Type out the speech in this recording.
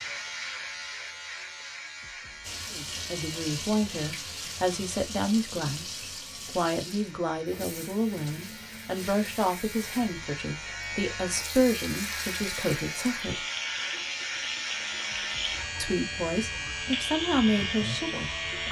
A degree whiter, as he set down his glass, quietly glided a little away, and brushed off with his handkerchief the aspersions which his coat had suffered. Sweet voice, which somehow made her shiver,